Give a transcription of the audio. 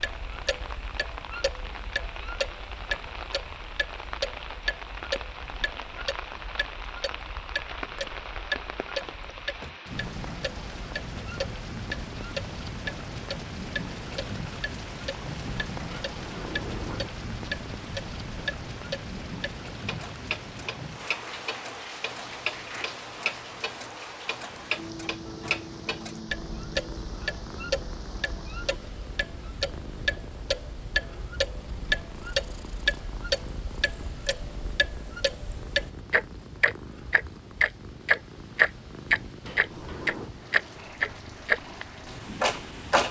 (no speech)